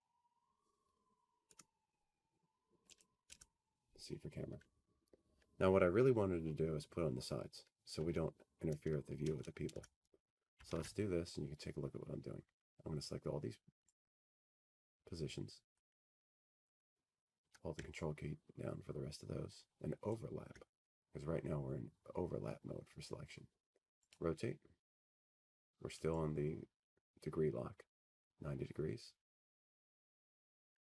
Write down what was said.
See for camera. Now what I really wanted to do is put on the sides so we don't interfere with the view of the people. So let's do this and you can take a look at what I'm doing. I'm going to select all these positions, hold the control key down for the rest of those, and overlap, because right now we're in overlap mode for selection. Rotate. We're still on the degree lock, 90 degrees.